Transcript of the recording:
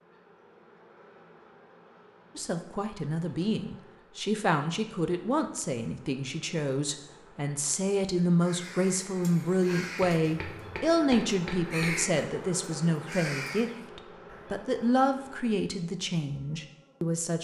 Herself quite another being, she found she could at once say anything she chose, and say it in the most graceful and brilliant way. Ill-natured people had said that this was no fairy gift, but that love created the change. She was such